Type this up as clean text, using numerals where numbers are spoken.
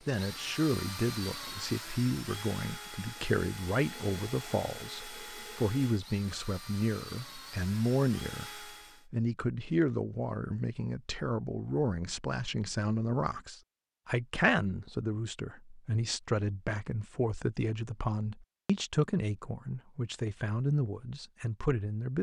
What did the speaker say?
Then it surely did look as if he were going to be carried right over the falls, for he was being swept nearer and more near, and he could hear the water making a terrible roaring, splashing sound on the rocks. "I can," said the rooster, and he strutted back and forth at the edge of the pond. Each took an acorn, which they found in the woods, and put it in their bill.